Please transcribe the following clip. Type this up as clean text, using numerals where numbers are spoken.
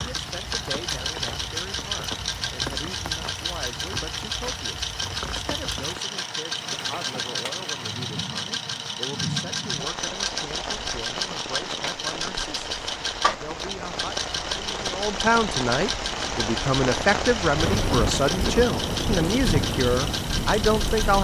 He had spent the day down at Asbury Park, and had eaten not wisely but too copious. Instead of dosing the kids with cod liver oil when the heat is high, they will be set to work at a mechanical jamming and brace back on narcissus. There'll be a hot party in the old town tonight. Will become an effective remedy for a sudden chill. And a music cure, I don't think I'll